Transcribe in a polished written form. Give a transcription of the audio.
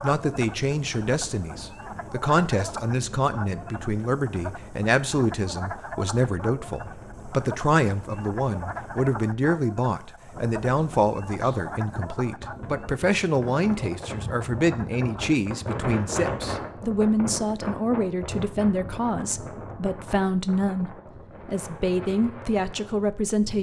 not that they changed her destinies. The contest on this continent between liberty and absolutism was never doubtful, but the triumph of the one would have been dearly bought, and the downfall of the other incomplete. But professional wine tasters are forbidden any cheese between sips. The women sought an orator to defend their cause, but found none, as bathing, theatrical representation,